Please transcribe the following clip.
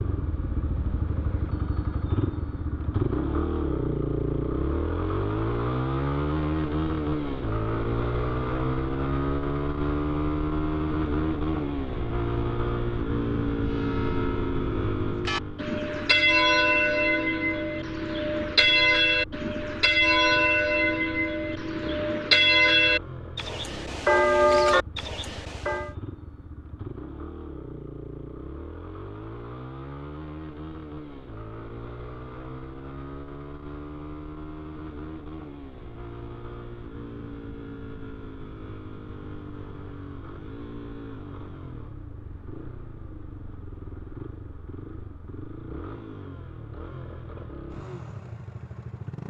(no speech)